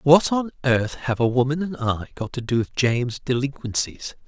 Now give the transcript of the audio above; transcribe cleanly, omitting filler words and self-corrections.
What on earth have a woman and I got to do with James' delinquencies?